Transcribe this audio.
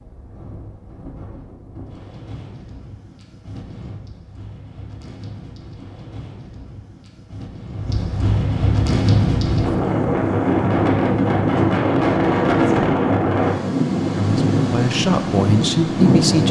Shot boy in BBC